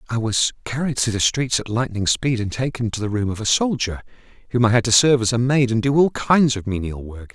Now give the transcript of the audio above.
I was carried through the streets at lightning speed and taken to the room of a soldier, whom I had to serve as a maid and do all kinds of menial work.